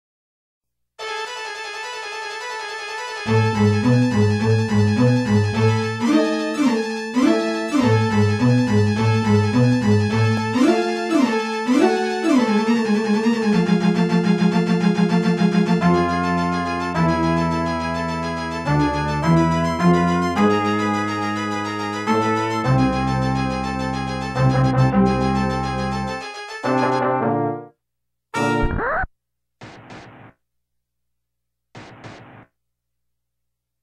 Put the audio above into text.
(no speech)